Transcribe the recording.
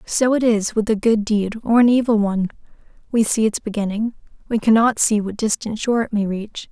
So it is with a good deed or an evil one. We see its beginning. We cannot see what distant shore it may reach.